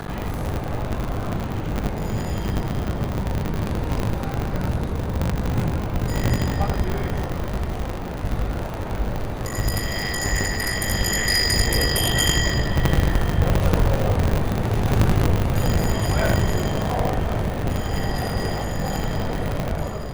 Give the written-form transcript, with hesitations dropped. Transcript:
(no speech)